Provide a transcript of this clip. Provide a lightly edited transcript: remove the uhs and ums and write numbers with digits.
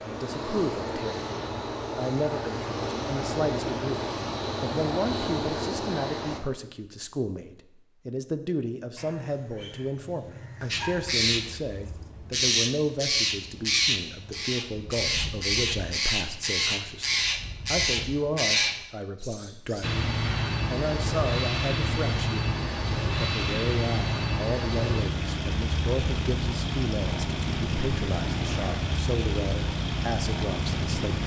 disapproval of tyranny. I never encourage it in the slightest degree. But when one pupil systematically persecutes a schoolmate, it is the duty of some head boy to inform him. I scarcely need say that there were no vestiges to be seen of the fearful gulf over which I had passed so cautiously. "I think you are," I replied, dryly, "and I'm sorry I had to thrash you." But the wary eye of all the young ladies, from Miss Dorothy Gibbs's female institute, who patronized the shop, soda water, acid drops, and slate